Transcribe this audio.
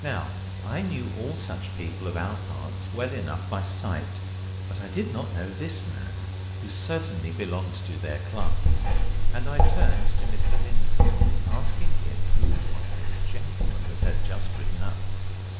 Now, I knew all such people of our parts well enough by sight, but I did not know this man, who certainly belonged to their class, and I turned to Mr. Lindsay, asking him who was this gentleman that had just ridden up.